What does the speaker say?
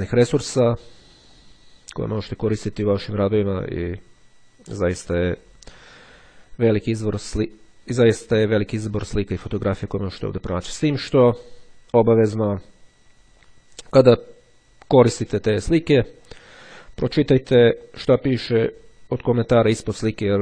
resursa koje možete koristiti u vašim radovima i zaista je veliki izbor slika i fotografija koje možete ovdje pronaći. S tim što obavezno kada koristite te slike pročitajte šta piše od komentara ispod slike, jer